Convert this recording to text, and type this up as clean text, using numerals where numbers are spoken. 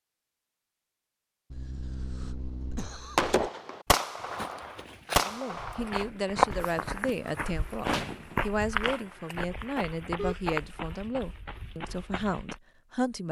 He knew that I should arrive today at 10 o'clock. He was waiting for me at 9 at the backyard front tableau. Of a hound, hunting